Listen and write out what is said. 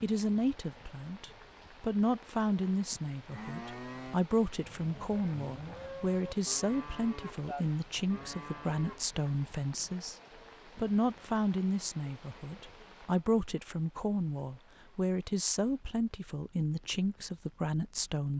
It is a native plant, but not found in this neighbourhood. I brought it from Cornwall, where it is so plentiful in the chinks of the granite stone fences, but not found in this neighbourhood. I brought it from Cornwall, where it is so plentiful in the chinks of the granite stone